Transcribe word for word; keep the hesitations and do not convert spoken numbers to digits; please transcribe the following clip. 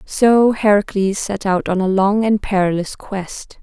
So Heracles set out on a long and perilous quest.